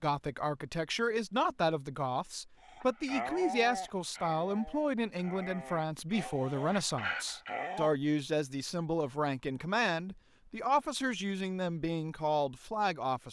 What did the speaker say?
Gothic architecture is not that of the Goths, but the ecclesiastical style employed in England and France before the Renaissance. Are used as the symbol of rank and command, the officers using them being called flag officers.